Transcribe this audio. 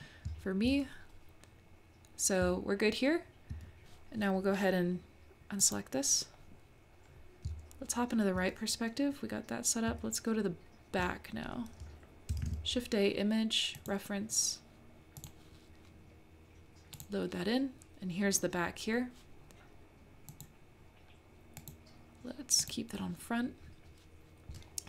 for me. So we're good here. And now we'll go ahead and unselect this. Let's hop into the right perspective. We got that set up. Let's go to the back now. Shift A, image, reference. Load that in. And here's the back here. Let's keep that on front.